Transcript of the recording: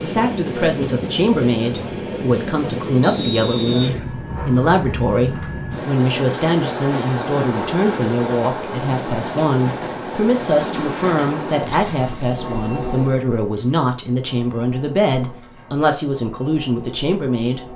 fact of the presence of a chambermaid, who had come to clean up the Yellow Room, in the laboratory, when Monsieur Stangerson and his daughter returned from their walk at 1:30, permits us to affirm that at 1:30 the murderer was not in the chamber under the bed, unless he was in collusion with the chambermaid,